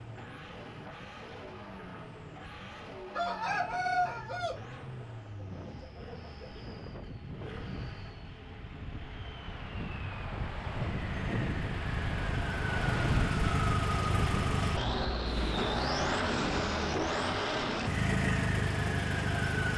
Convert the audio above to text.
(no speech)